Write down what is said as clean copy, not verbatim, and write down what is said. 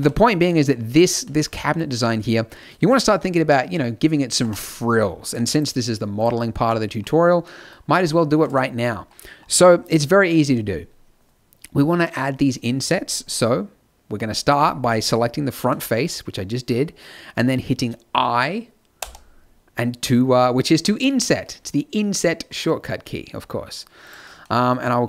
The point being is that this cabinet design here, you want to start thinking about, you know, giving it some frills. And since this is the modeling part of the tutorial, might as well do it right now. So it's very easy to do. We want to add these insets. So we're going to start by selecting the front face, which I just did, and then hitting I, and which is to inset. It's the inset shortcut key, of course. And I'll